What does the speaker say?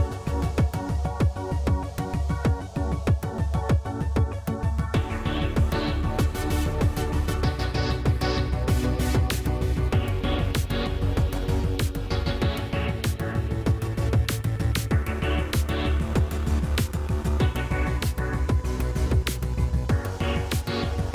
(no speech)